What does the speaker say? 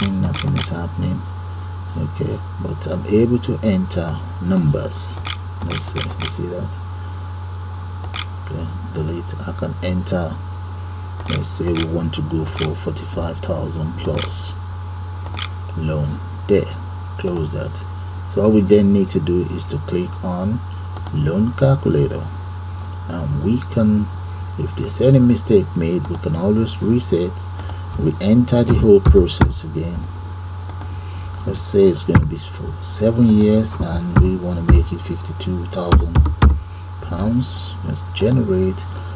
nothing is happening. Okay, but I'm able to enter numbers. Let's see, you see that? Okay, delete. I can enter, let's say we want to go for 45,000 plus loan. There, close that. So all we then need to do is to click on loan calculator, and we can, if there's any mistake made, we can always reset. We enter the whole process again. Let's say it's going to be for 7 years and we want to make it £52,000. Let's generate.